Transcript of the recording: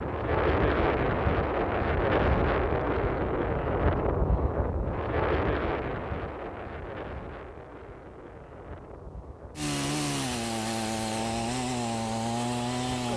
(no speech)